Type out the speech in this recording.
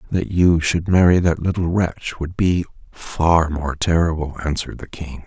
That you should marry that little wretch would be far more terrible, answered the king.